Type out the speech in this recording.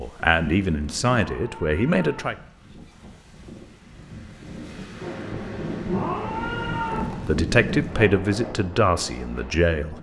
and even inside it, where he made a try the detective paid a visit to Darcy in the jail.